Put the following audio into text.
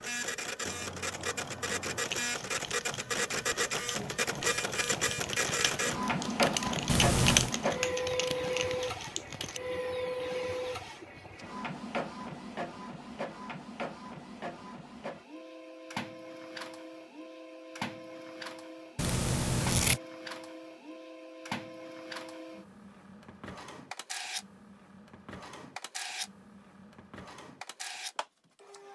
(no speech)